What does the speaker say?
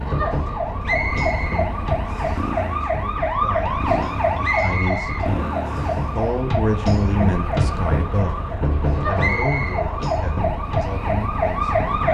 Though originally meant the sky above,